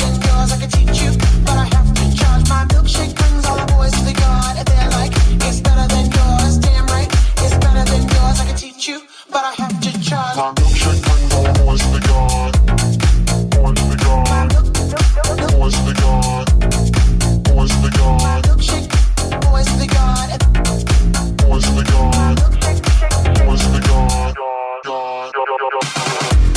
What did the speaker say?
(no speech)